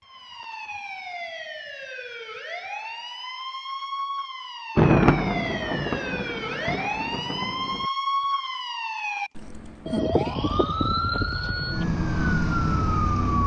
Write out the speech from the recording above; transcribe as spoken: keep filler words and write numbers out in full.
(no speech)